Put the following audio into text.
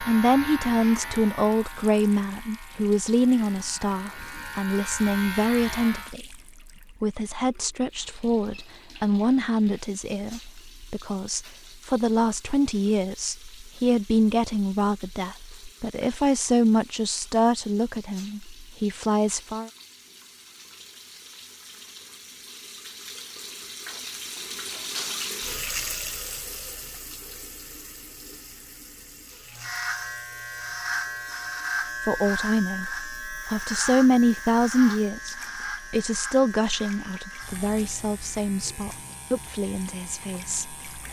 And then he turned to an old grey man who was leaning on a staff and listening very attentively, with his head stretched forward and one hand at his ear, because for the last 20 years he had been getting rather deaf. But if I so much as stir to look at him, he flies far. For aught I know, after so many thousand years, it is still gushing out of the very self-same spot, hopefully into his face.